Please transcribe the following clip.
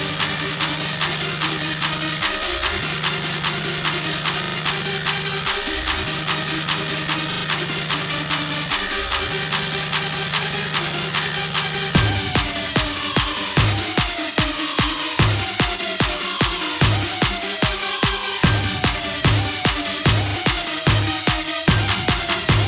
(no speech)